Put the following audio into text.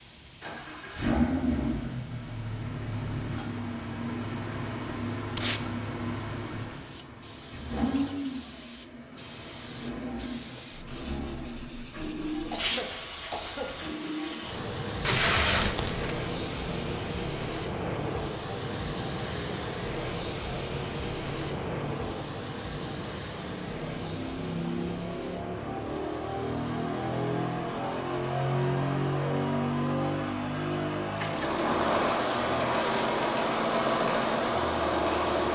(no speech)